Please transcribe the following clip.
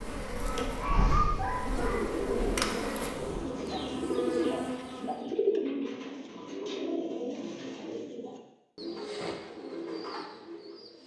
(no speech)